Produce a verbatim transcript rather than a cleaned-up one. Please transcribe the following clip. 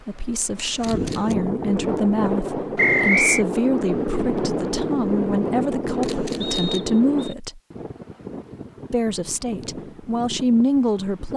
A piece of sharp iron entered the mouth and severely pricked the tongue whenever the culprit attempted to move it. Bears of State, while she mingled her